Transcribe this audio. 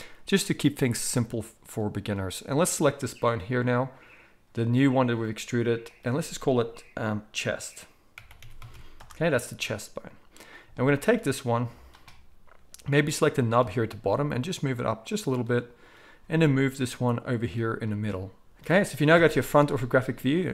just to keep things simple for beginners. And let's select this bone here now, the new one that we've extruded, and let's just call it chest. Okay, that's the chest bone. And we're going to take this one, maybe select the nub here at the bottom and just move it up just a little bit, and then move this one over here in the middle. Okay, so if you now go to your front orthographic view,